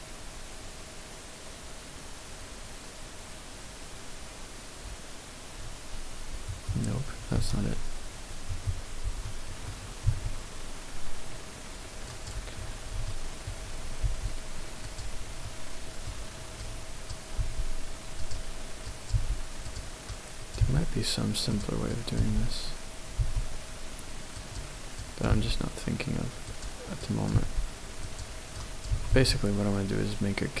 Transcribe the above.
Nope, that's not it. There might be some simpler way of doing this that I'm just not thinking of at the moment. Basically what I want to do is make a